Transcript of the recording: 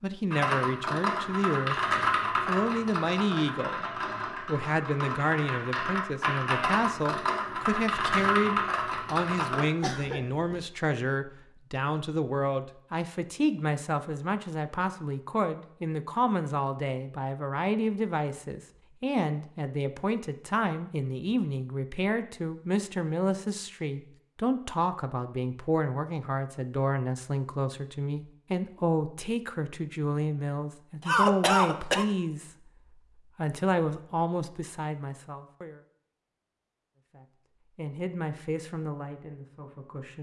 but he never returned to the earth, for only the mighty eagle, who had been the guardian of the princess and of the castle, could have carried on his wings the enormous treasure down to the world. I fatigued myself as much as I possibly could in the commons all day by a variety of devices, and at the appointed time in the evening repaired to Mr. Millis's street. "Don't talk about being poor and working hard," said Dora, nestling closer to me. "And oh, take her to Julia Mills, and go away, please," until I was almost beside myself, and hid my face from the light in the sofa cushion.